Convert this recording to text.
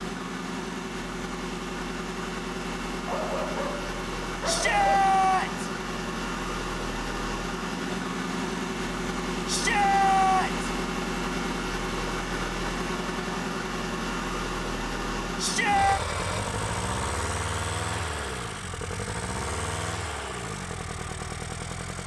(no speech)